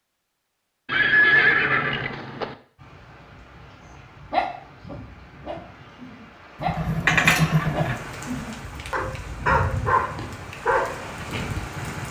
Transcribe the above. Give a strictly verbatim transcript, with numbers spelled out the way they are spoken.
(no speech)